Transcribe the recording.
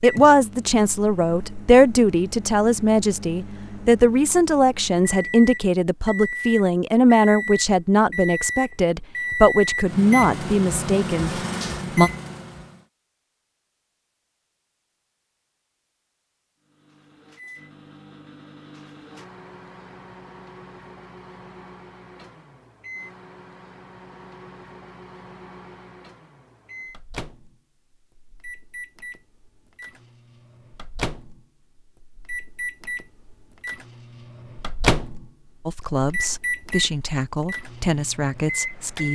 It was, the Chancellor wrote, their duty to tell His Majesty that the recent elections had indicated the public feeling in a manner which had not been expected, but which could not be mistaken. Golf clubs, fishing tackle, tennis rackets, skis.